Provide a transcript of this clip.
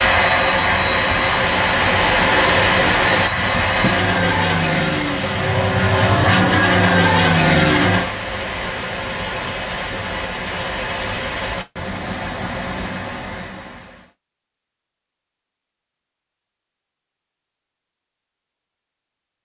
(no speech)